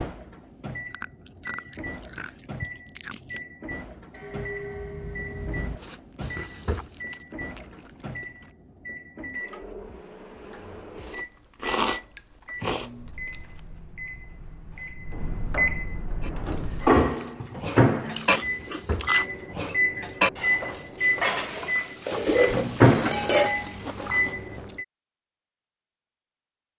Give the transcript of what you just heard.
(no speech)